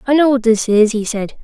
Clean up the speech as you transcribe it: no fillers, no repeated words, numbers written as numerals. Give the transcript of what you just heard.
"I know what this is," he said.